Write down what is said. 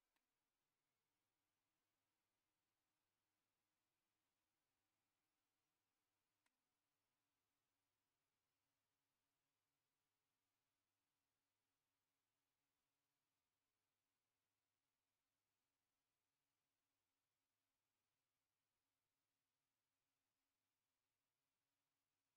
(no speech)